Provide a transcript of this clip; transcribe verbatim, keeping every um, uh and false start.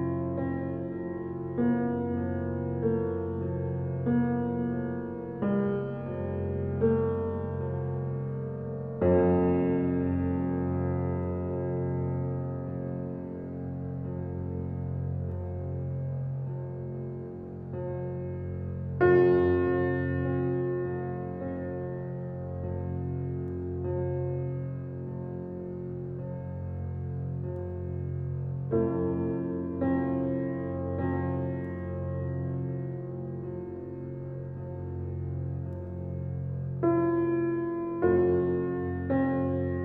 (no speech)